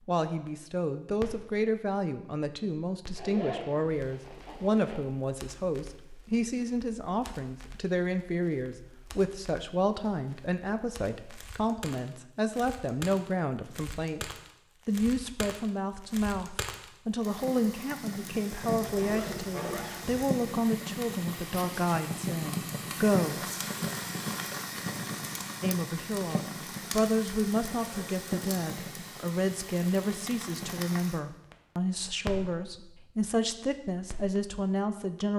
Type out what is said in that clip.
while he bestowed those of greater value on the two most distinguished warriors, one of whom was his host, he seasoned his offerings to their inferiors with such well-timed and apposite compliments as left them no ground of complaint. The news spread from mouth to mouth until the whole encampment became powerfully agitated. They will look on the children with a dark eye and say, "Go, aim of a Huron. Brothers, we must not forget the dead. A redskin never ceases to remember." On his shoulders, in such thickness as is to announce the general